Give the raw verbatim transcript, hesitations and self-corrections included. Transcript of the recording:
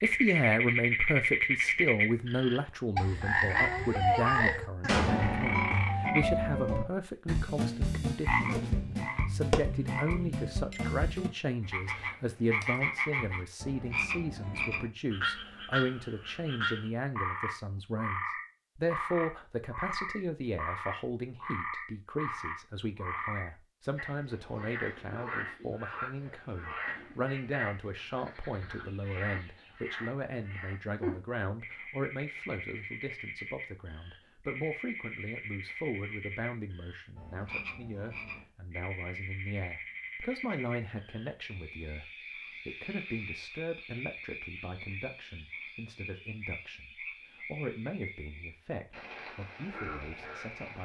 If the air remained perfectly still with no lateral movement or upward and downward currents of any kind, we should have a perfectly constant condition of things, subjected only to such gradual changes as the advancing and receding seasons will produce owing to the change in the angle of the sun's rays. Therefore, the capacity of the air for holding heat decreases as we go higher. Sometimes a tornado cloud will form a hanging cone, running down to a sharp point at the lower end, which lower end may drag on the ground, or it may float a little distance above the ground, but more frequently it moves forward with a bounding motion, now touching the earth and now rising in the air. Because my line had connection with the earth, it could have been disturbed electrically by conduction instead of induction, or it may have been the effect of ether waves set up by